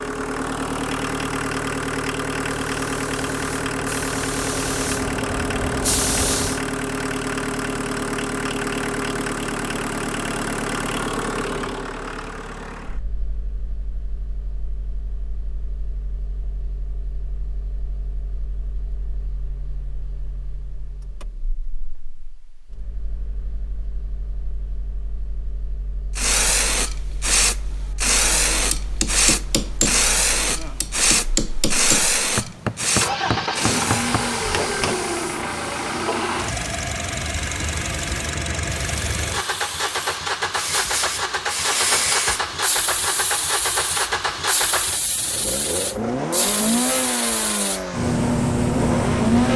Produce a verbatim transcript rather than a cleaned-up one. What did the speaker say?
(no speech)